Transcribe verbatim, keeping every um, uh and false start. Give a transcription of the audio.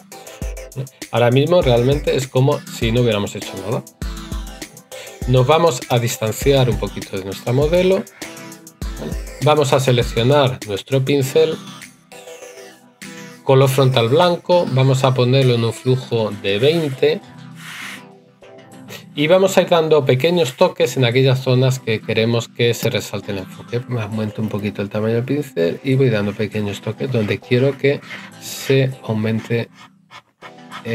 Ahora mismo realmente es como si no hubiéramos hecho nada. Nos vamos a distanciar un poquito de nuestra modelo. Vamos a seleccionar nuestro pincel. Color frontal blanco. Vamos a ponerlo en un flujo de veinte. Y vamos a ir dando pequeños toques en aquellas zonas que queremos que se resalte el enfoque. Me aumento un poquito el tamaño del pincel y voy dando pequeños toques donde quiero que se aumente